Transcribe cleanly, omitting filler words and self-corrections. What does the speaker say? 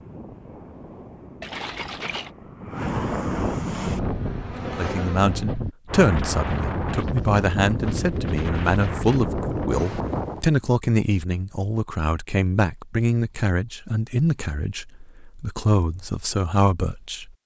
Contemplating the mountain, turned suddenly, took me by the hand, and said to me in a manner full of good will, 10 o'clock in the evening, all the crowd came back, bringing the carriage, and in the carriage the clothes of Sir Hawerburch.